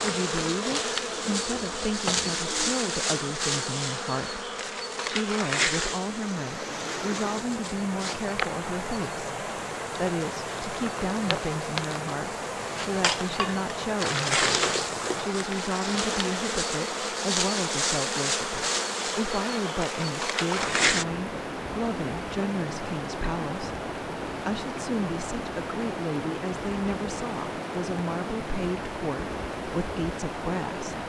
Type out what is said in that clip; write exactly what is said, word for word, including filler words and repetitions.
Would you believe it? Instead of thinking how to kill the ugly things in her heart, she was, with all her might, resolving to be more careful of her face. That is, to keep down the things in her heart, so that they should not show in her face. She was resolving to be a hypocrite as well as a self-worshipper. If I were but in this good, kind, loving, generous king's palace, I should soon be such a great lady as they never saw, was a marble-paved court with gates of brass,